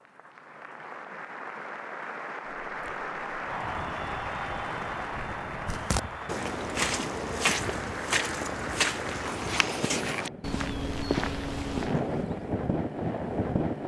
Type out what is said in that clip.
(no speech)